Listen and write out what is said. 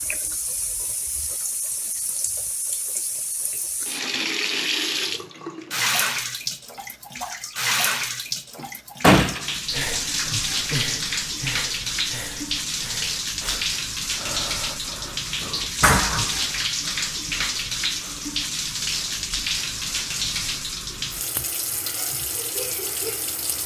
(no speech)